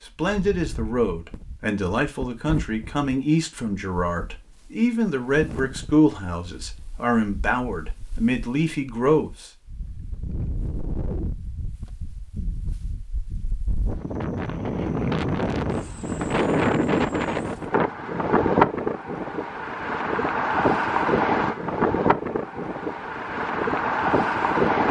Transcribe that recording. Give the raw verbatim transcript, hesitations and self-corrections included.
Splendid is the road, and delightful the country coming east from Girard. Even the red brick schoolhouses are embowered amid leafy groves.